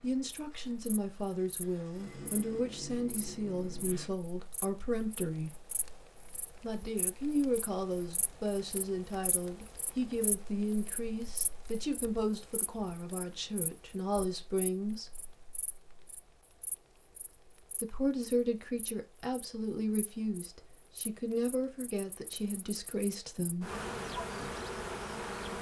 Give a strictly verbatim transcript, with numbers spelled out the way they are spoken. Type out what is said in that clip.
The instructions in my father's will, under which Sandy Seal has been sold, are peremptory. My dear, can you recall those verses entitled, "He giveth the increase," that you composed for the choir of our church in Holly Springs? The poor deserted creature absolutely refused. She could never forget that she had disgraced them.